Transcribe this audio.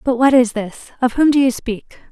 But what is this? Of whom do you speak?